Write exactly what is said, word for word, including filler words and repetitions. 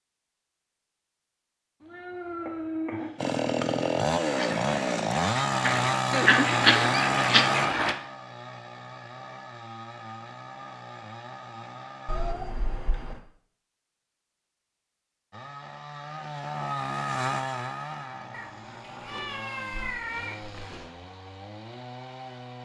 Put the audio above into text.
(no speech)